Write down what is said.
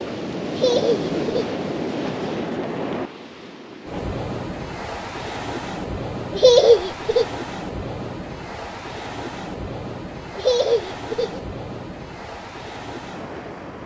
(no speech)